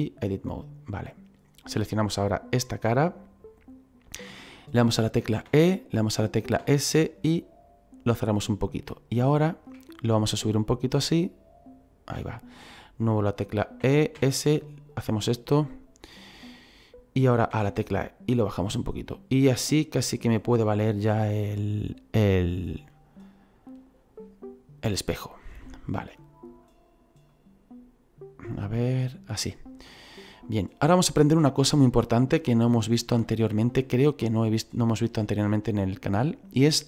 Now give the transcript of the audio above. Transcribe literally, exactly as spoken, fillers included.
y Edit Mode. Vale. Seleccionamos ahora esta cara. Le damos a la tecla E, le damos a la tecla S y lo cerramos un poquito. Y ahora lo vamos a subir un poquito así. Ahí va. Nuevo la tecla E, S, hacemos esto. Y ahora a la tecla E y lo bajamos un poquito. Y así casi que me puede valer ya el, el, el espejo. Vale. A ver, así. Bien, ahora vamos a aprender una cosa muy importante que no hemos visto anteriormente. Creo que no, he visto, no hemos visto anteriormente en el canal. Y es